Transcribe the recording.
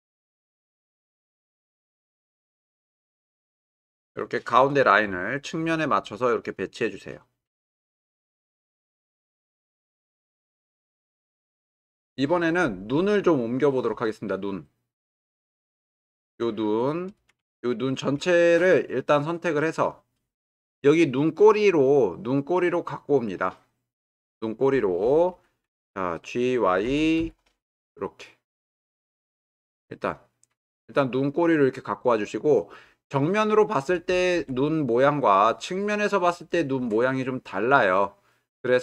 이렇게 가운데 라인을 측면에 맞춰서 이렇게 배치해 주세요. 이번에는 눈을 좀 옮겨 보도록 하겠습니다. 요 눈 전체를 일단 선택을 해서 여기 눈꼬리로 갖고 옵니다. 눈꼬리로. 자, GY 이렇게 일단 눈꼬리를 이렇게 갖고 와 주시고, 정면으로 봤을 때 눈 모양과 측면에서 봤을 때 눈 모양이 좀 달라요.